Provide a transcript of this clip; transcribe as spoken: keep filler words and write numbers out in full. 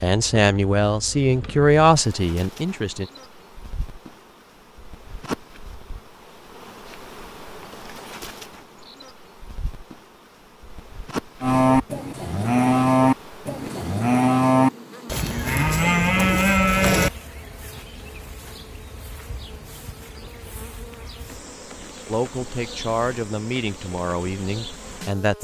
And Samuel, seeing curiosity and interest in Local take charge of the meeting tomorrow evening, and that